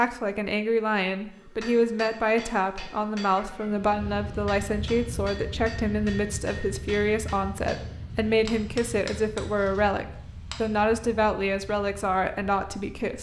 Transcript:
act like an angry lion, but he was met by a tap on the mouth from the button of the licentiate's sword that checked him in the midst of his furious onset, and made him kiss it as if it were a relic, though not as devoutly as relics are and ought to be kissed.